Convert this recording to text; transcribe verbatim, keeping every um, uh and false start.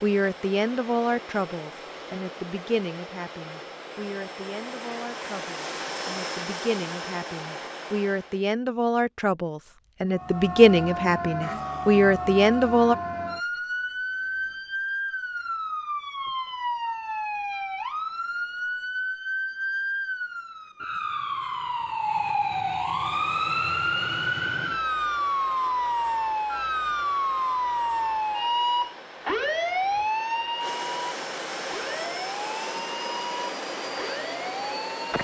We are at the end of all our troubles, and at the beginning of happiness. We are at the end of all our troubles, and at the beginning of happiness. We are at the end of all our troubles, and at the beginning of happiness. We are at the end of all our...